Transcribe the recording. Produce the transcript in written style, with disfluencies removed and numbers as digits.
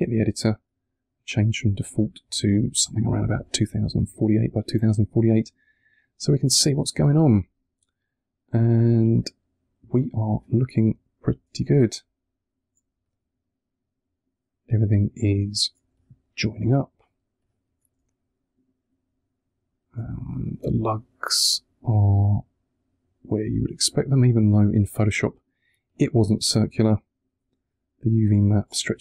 Get the editor, change from default to something around about 2048 by 2048, so we can see what's going on. And we are looking pretty good. Everything is joining up. The lugs are where you would expect them, even though in Photoshop it wasn't circular. The UV map stretches